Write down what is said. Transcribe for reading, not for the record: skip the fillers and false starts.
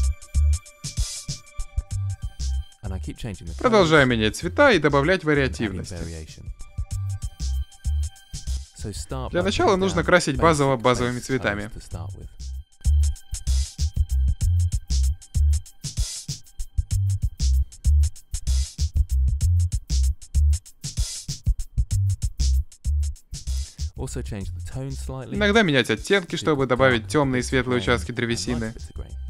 Продолжаем менять цвета и добавлять вариативность. Для начала нужно красить базовыми цветами. Иногда менять оттенки, чтобы добавить темные и светлые участки древесины.